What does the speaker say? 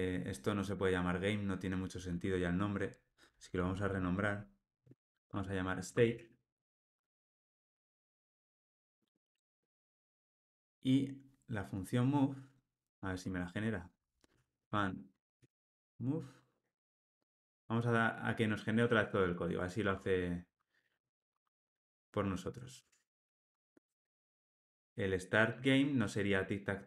Esto no se puede llamar game, no tiene mucho sentido ya el nombre, así que lo vamos a renombrar. Vamos a llamar state. Y la función move, a ver si me la genera. Fan move. Vamos a dar a que nos genere otra vez todo el código, así lo hace por nosotros. El start game no sería tic tac